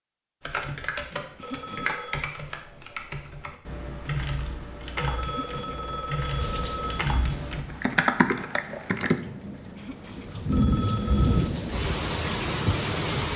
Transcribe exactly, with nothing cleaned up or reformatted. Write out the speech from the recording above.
(no speech)